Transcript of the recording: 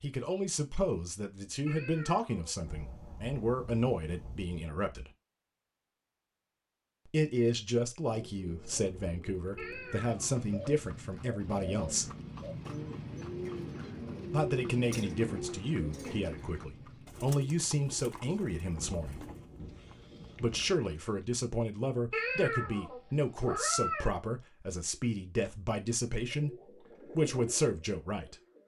He could only suppose that the two had been talking of something, and were annoyed at being interrupted. "It is just like you," said Vancouver, "to have something different from everybody else." "Not that it can make any difference to you," he added quickly. "Only you seemed so angry at him this morning." But surely for a disappointed lover, there could be no course so proper as a speedy death by dissipation, which would serve Joe right.